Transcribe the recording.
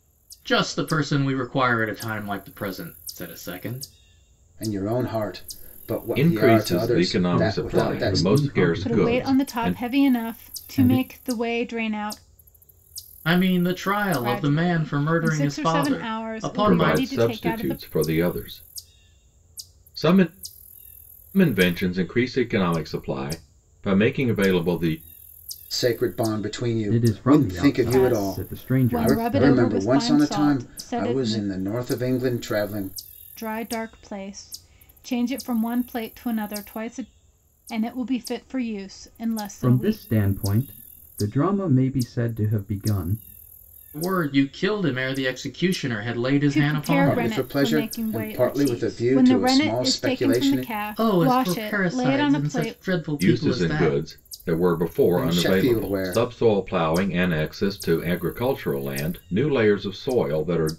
Just the person we require at a time like the present, said a second. And your own heart. But what increases the economic supply of the most scarce goods. Put a weight on the top heavy enough to make the whey drain out. I mean the trial of the man for murdering his father. 6 or 7 hours, upon my substitutes for the others. Some inventions increase economic supply by making available the sacred bond between you. It is from the think of you at all. I remember once on a time I was in the north of England traveling. Dry, dark place. Change it from one plate to another twice a day, and it will be fit for use in less than a week. From this standpoint, the drama may be said to have begun. Word, you killed him ere the executioner had laid his hand upon him. Partly for pleasure, and partly with a view to a small speculation. Wash it, lay it on a plate. Uses in goods that were before unavailable. Subsoil plowing, and access to agricultural land, new layers of soil that are